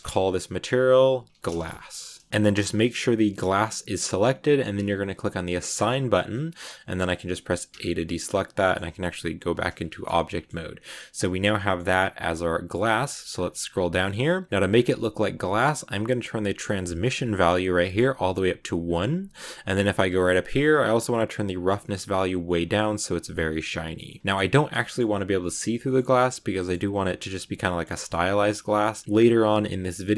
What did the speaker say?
call this material glass. And then just make sure the glass is selected, and then you're going to click on the assign button, and then I can just press A to deselect that, and I can actually go back into object mode. So we now have that as our glass. So let's scroll down here. Now to make it look like glass, I'm going to turn the transmission value right here all the way up to 1. And then if I go right up here, I also want to turn the roughness value way down so it's very shiny. Now I don't actually want to be able to see through the glass because I do want it to just be kind of like a stylized glass. Later on in this video,